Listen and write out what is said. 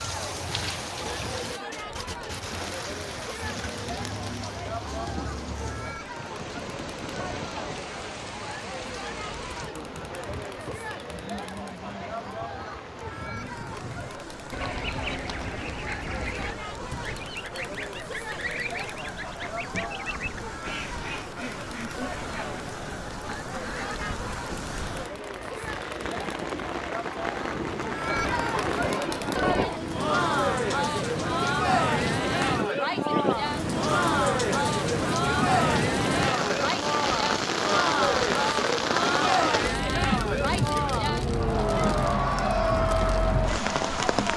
(no speech)